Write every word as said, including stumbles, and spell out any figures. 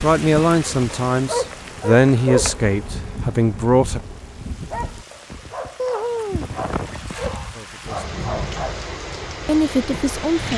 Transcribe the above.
write me a line sometimes. Then he escaped, having brought a... En effet, det finns omfärd.